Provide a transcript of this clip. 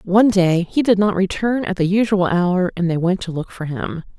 One day, he did not return at the usual hour, and they went to look for him.